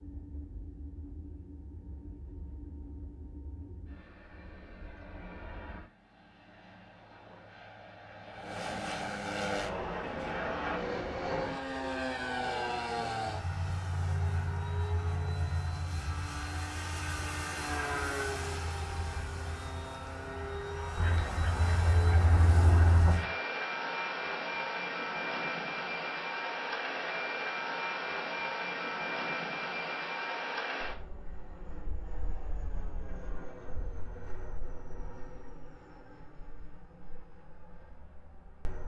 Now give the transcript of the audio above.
(no speech)